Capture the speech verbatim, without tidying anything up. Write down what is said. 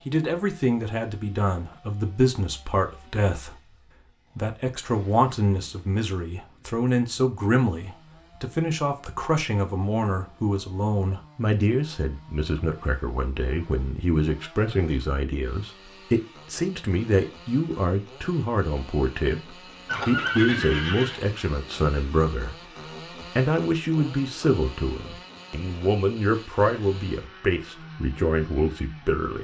He did everything that had to be done of the business part of death, that extra wantonness of misery thrown in so grimly to finish off the crushing of a mourner who is alone. "My dear," said Missus Nutcracker one day when he was expressing these ideas, "it seems to me that you are too hard on poor Tip. He is a most excellent son and brother, and I wish you would be civil to him." "Woman, your pride will be abased," rejoined Wolsey bitterly.